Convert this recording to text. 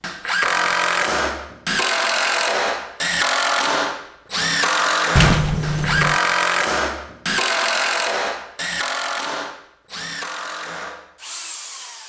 (no speech)